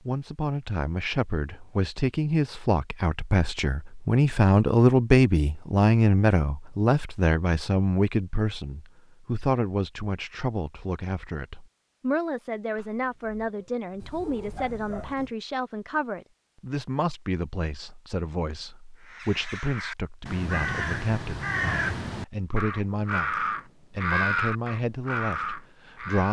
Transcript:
Once upon a time a shepherd was taking his flock out to pasture, when he found a little baby lying in a meadow, left there by some wicked person, who thought it was too much trouble to look after it. Merla said there was enough for another dinner and told me to set it on the pantry shelf and cover it. "This must be the place," said a voice, which the prince took to be that of the captain, and put it in my mouth, and when I turned my head to the left, dry